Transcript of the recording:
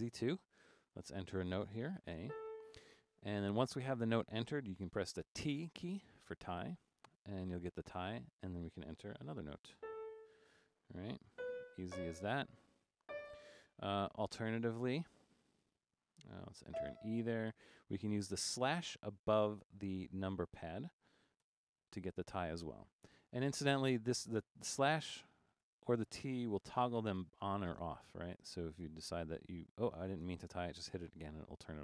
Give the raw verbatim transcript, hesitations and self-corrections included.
two. Let's enter a note here, A. And then once we have the note entered, you can press the T key for tie, and you'll get the tie, and then we can enter another note. All right, easy as that. Uh, alternatively, uh, let's enter an E there. We can use the slash above the number pad to get the tie as well. And incidentally, this the slash or the T will toggle them on or off, right? So if you decide that you, oh, I didn't mean to tie it, just hit it again and it will turn it